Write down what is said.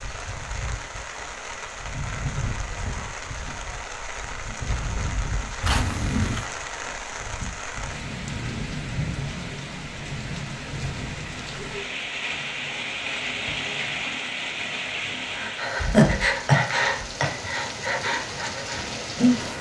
(no speech)